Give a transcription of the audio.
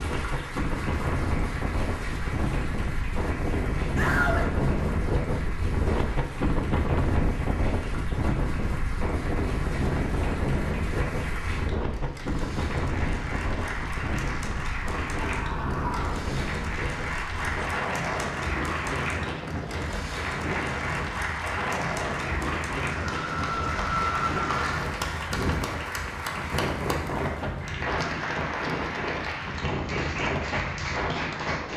(no speech)